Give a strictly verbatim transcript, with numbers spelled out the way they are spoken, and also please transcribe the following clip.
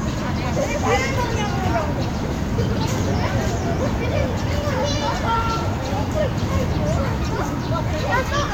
(no speech)